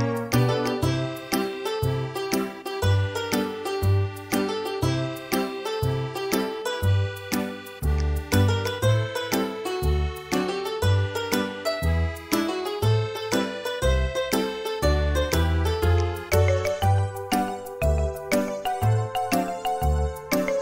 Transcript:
(no speech)